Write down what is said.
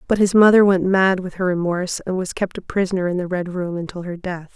but his mother went mad with her remorse and was kept a prisoner in the Red Room until her death.